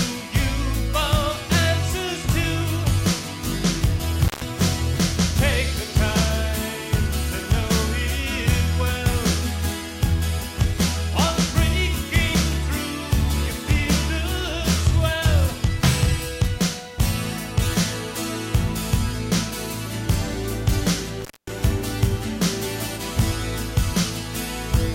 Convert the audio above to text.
(no speech)